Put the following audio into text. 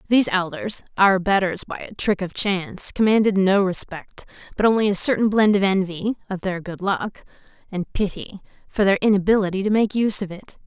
These elders, our betters by a trick of chance, commanded no respect, but only a certain blend of envy of their good luck and pity for their inability to make use of it.